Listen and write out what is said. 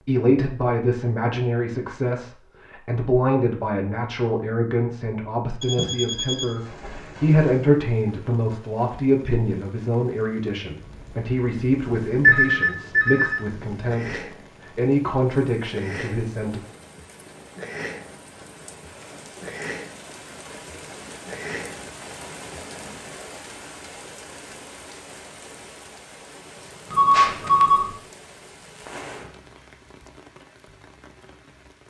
Elated by this imaginary success, and blinded by a natural arrogance and obstinacy of temper, he had entertained the most lofty opinion of his own erudition, and he received with impatience, mixed with contempt, any contradiction to his sentiments.